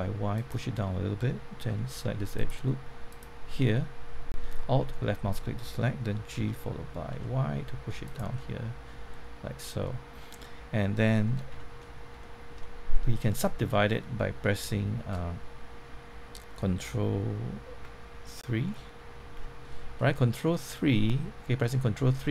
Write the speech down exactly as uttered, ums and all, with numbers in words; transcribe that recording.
by Y, push it down a little bit, then select this edge loop here, Alt left mouse click to select, then G followed by Y to push it down here like so. And then we can subdivide it by pressing uh, Control three, right? Control three, okay, pressing Control three